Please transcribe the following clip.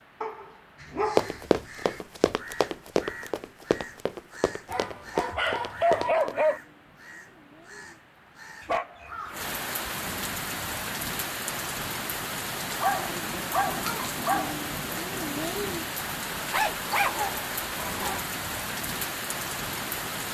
(no speech)